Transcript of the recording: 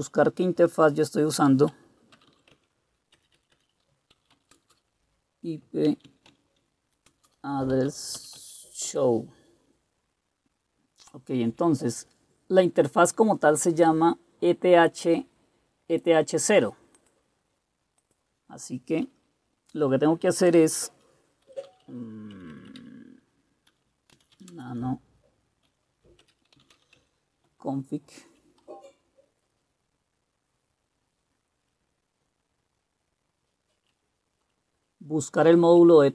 buscar qué interfaz yo estoy usando. IP address show. Ok, entonces la interfaz como tal se llama ETH0. Así que lo que tengo que hacer es nano config buscar el módulo